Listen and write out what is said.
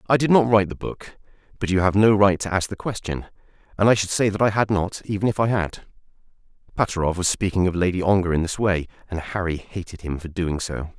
I did not write the book, but you have no right to ask the question, and I should say that I had not, even if I had." Pateroff was speaking of Lady Ongar in this way, and Harry hated him for doing so.